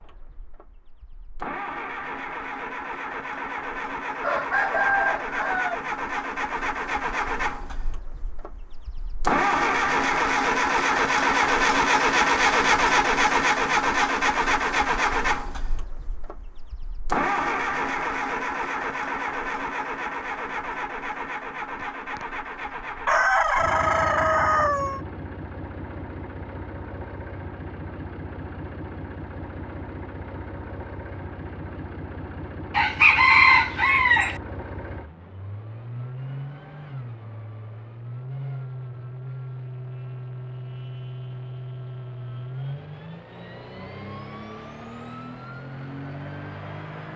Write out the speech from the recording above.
(no speech)